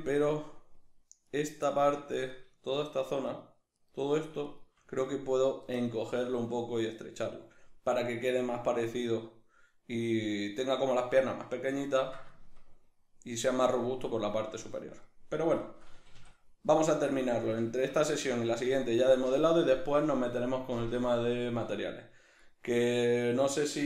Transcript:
pero esta parte, toda esta zona, todo esto, creo que puedo encogerlo un poco y estrecharlo para que quede más parecido y tenga como las piernas más pequeñitas y sea más robusto por la parte superior. Pero bueno, vamos a terminarlo entre esta sesión y la siguiente ya de modelado y después nos meteremos con el tema de materiales. Que no sé si